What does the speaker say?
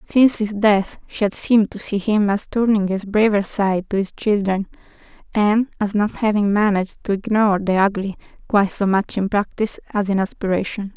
Fincy's death should seem to see him as turning his braver side to his children, and as not having managed to ignore the ugly quite so much in practice as in aspiration.